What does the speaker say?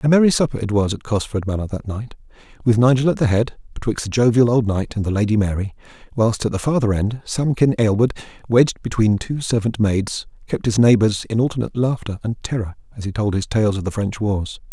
A merry supper it was at Cosford Manor that night, with Nigel at the head, betwixt the jovial old knight and the Lady Mary, whilst at the farther end Samkin Aylward, wedged between two servant maids, kept his neighbours in alternate laughter and terror as he told his tales of the French wars.